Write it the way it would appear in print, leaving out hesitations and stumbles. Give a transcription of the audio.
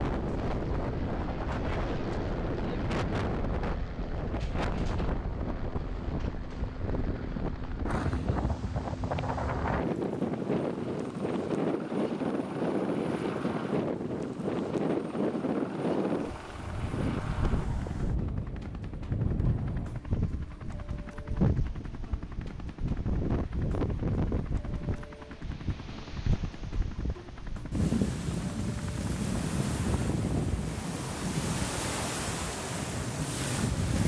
(no speech)